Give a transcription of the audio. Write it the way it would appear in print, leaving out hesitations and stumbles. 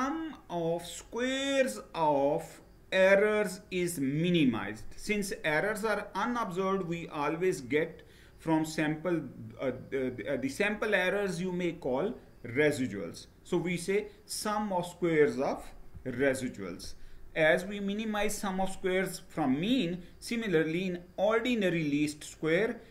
sum of squares of errors is minimized. Since errors are unobserved, we always get from sample the sample errors you may call residuals. So we say sum of squares of residuals. As we minimize sum of squares from mean, similarly in ordinary least square